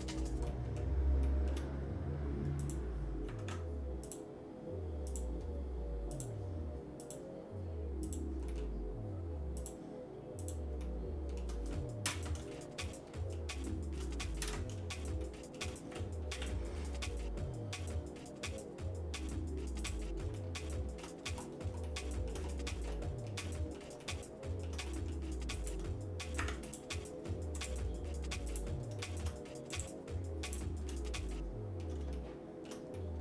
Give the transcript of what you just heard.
(no speech)